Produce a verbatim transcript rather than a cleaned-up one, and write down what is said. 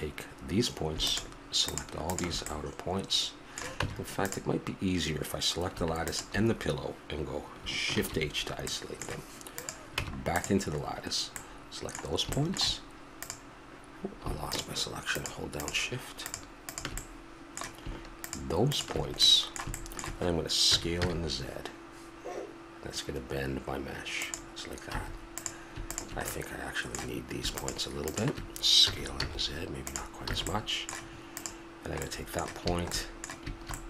take these points, select all these outer points. In fact, it might be easier if I select the lattice and the pillow and go Shift H to isolate them. Back into the lattice, select those points. I lost my selection, hold down Shift. Those points, and I'm going to scale in the Z. That's going to bend my mesh, just like that. I think I actually need these points a little bit. Scale in the Z, maybe not quite as much. And I'm going to take that point